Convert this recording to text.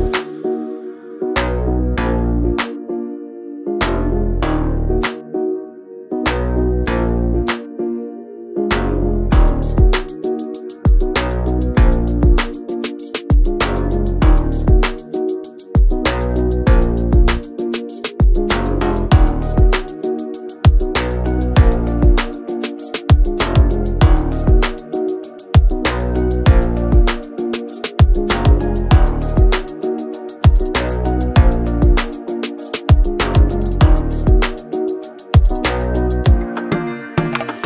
(no speech)